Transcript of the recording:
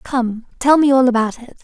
Come, tell me all about it.